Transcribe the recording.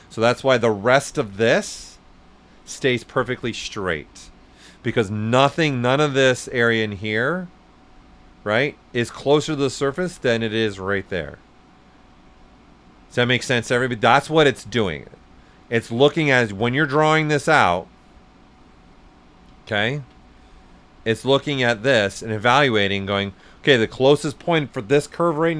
So that's why the rest of this stays perfectly straight. Because none of this area in here, right, is closer to the surface than it is right there. Does that make sense to everybody? That's what it's doing. It's looking as, when you're drawing this out, okay, it's looking at this and evaluating, going, okay, the closest point for this curve right